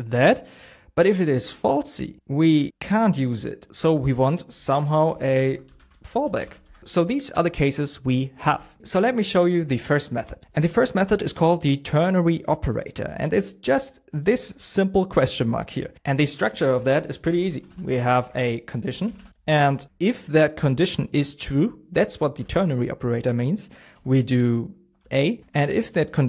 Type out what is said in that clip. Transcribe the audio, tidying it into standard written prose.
that. But if it is faulty, we can't use it. So we want somehow a fallback. So these are the cases we have. So let me show you the first method. And the first method is called the ternary operator. And it's just this simple question mark here. And the structure of that is pretty easy. We have a condition. And if that condition is true, that's what the ternary operator means. We do A. And if that condition